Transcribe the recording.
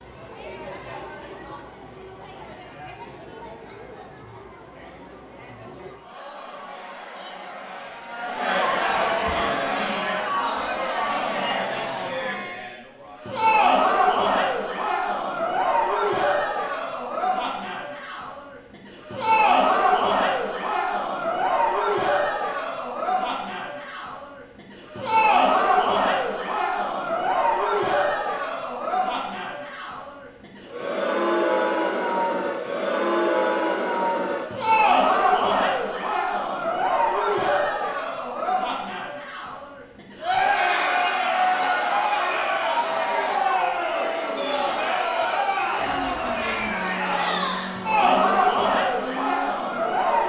(no speech)